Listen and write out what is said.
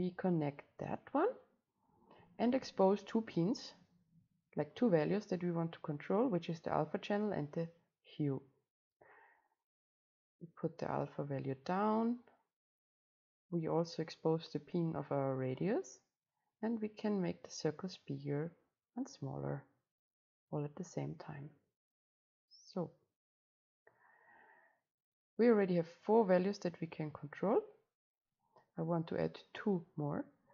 we connect that one and expose 2 pins, like 2 values that we want to control, which is the alpha channel and the hue. We put the alpha value down. We also expose the pin of our radius, and we can make the circles bigger and smaller all at the same time. So we already have 4 values that we can control. I want to add 2 more.